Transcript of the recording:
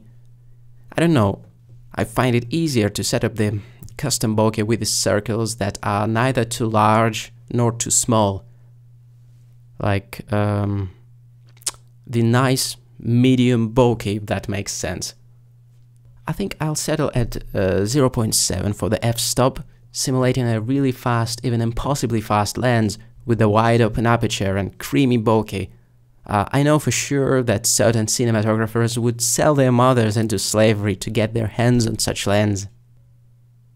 I don't know, I find it easier to set up the custom bokeh with the circles that are neither too large nor too small. Like the nice medium bokeh, if that makes sense. I think I'll settle at 0.7 for the f-stop, simulating a really fast, even impossibly fast lens with a wide open aperture and creamy bokeh. I know for sure that certain cinematographers would sell their mothers into slavery to get their hands on such lens.